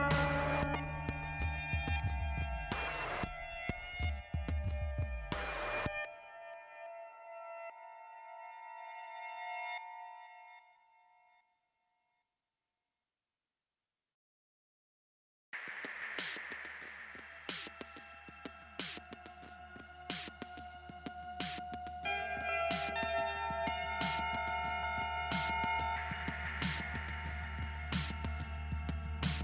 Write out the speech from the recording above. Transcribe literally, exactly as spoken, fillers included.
(no speech)